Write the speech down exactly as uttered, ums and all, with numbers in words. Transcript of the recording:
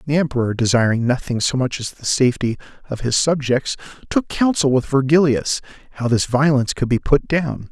The emperor, desiring nothing so much as the safety of his subjects, took counsel with Virgilius how this violence could be put down.